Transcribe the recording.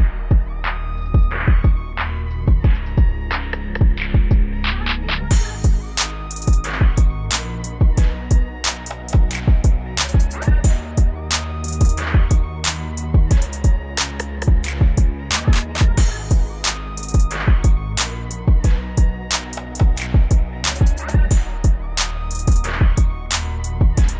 (no speech)